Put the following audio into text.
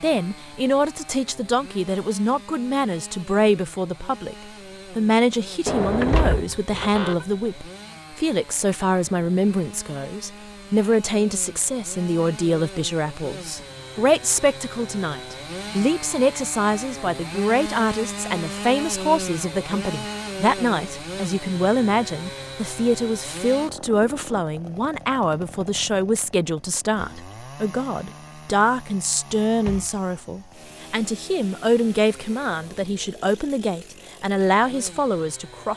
Then, in order to teach the donkey that it was not good manners to bray before the public, the manager hit him on the nose with the handle of the whip. Felix, so far as my remembrance goes, never attained to success in the ordeal of bitter apples. Great spectacle tonight. Leaps and exercises by the great artists and the famous horses of the company. That night, as you can well imagine, the theatre was filled to overflowing 1 hour before the show was scheduled to start. A god, dark and stern and sorrowful. And to him Odin gave command that he should open the gate and allow his followers to cross